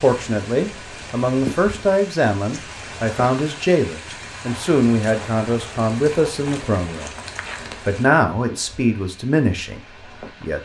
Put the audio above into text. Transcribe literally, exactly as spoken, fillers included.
Fortunately, among the first I examined, I found his jailer, and soon we had Kantos Kan with us in the throne room. But now its speed was diminishing, yet